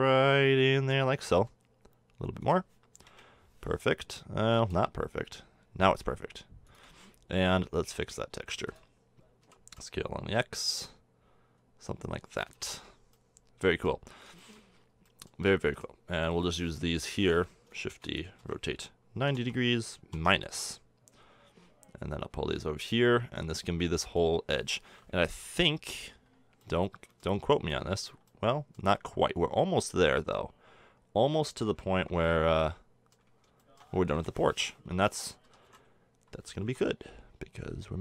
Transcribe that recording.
right in there like so. A little bit more. Perfect. Well, not perfect. Now it's perfect. And let's fix that texture. Scale on the X. Something like that. Very cool. Very, very cool. And we'll just use these here. Shift-D, rotate 90 degrees, minus. And then I'll pull these over here, and this can be this whole edge. And I think, don't quote me on this. Well, not quite. We're almost there, though. Almost to the point where we're done with the porch. And that's going to be good, because we're